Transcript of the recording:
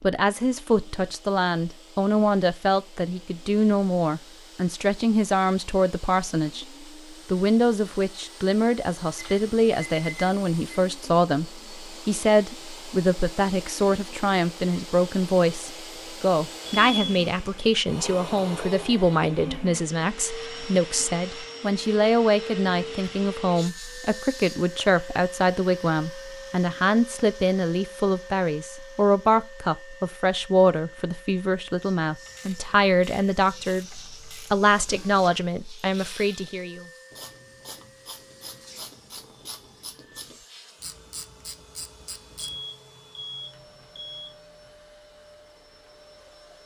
But as his foot touched the land, Onawandah felt that he could do no more, and stretching his arms toward the parsonage, the windows of which glimmered as hospitably as they had done when he first saw them, he said, with a pathetic sort of triumph in his broken voice, "Go." "I have made application to a home for the feeble-minded, Mrs. Max," Noakes said. When she lay awake at night thinking of home, a cricket would chirp outside the wigwam, and a hand slip in a leaf full of berries, or a bark cup of fresh water for the feverish little mouth. "I'm tired, and the doctor—" "A last acknowledgement. I am afraid to hear you."